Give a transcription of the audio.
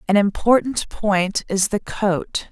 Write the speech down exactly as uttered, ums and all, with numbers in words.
An important point is the coat.